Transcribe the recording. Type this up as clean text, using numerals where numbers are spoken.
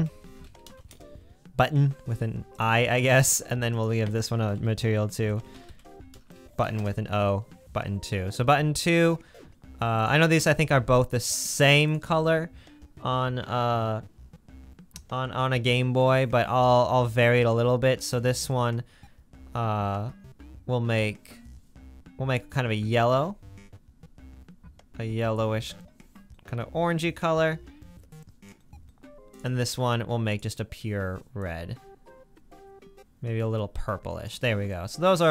button with an I guess, and then we'll give this one a material 2 button with an O, button 2. So button 2, I know these I think are both the same color on a Game Boy, but I'll vary it a little bit. So this one we'll make kind of a yellow, a yellowish kind of orangey color, and this one we'll make just a pure red, maybe a little purplish. There we go. So those are